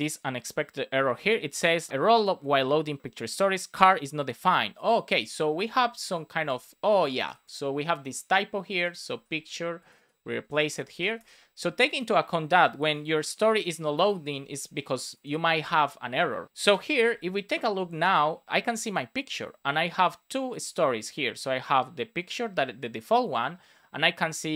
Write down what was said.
this unexpected error here. It says a roll while loading picture stories, car is not defined. Okay, so we have some kind of, oh yeah, so we have this typo here, so picture, we replace it here. So take into account that when your story is not loading, it's because you might have an error. So here, if we take a look now, I can see my picture and I have two stories here. So I have the picture, that the default one, and I can see